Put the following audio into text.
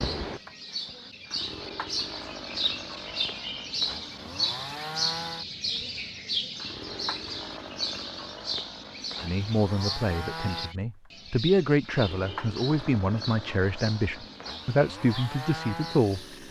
More than the play that tempted me. To be a great traveller has always been one of my cherished ambitions. Without stooping to deceit at all,